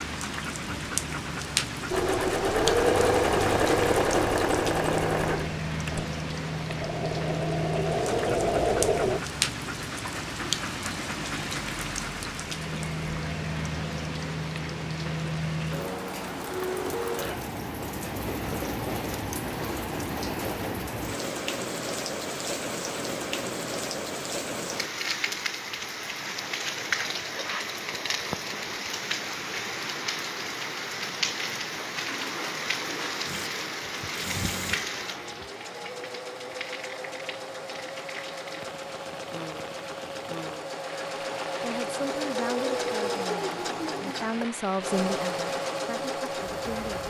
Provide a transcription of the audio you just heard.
Themselves in the air.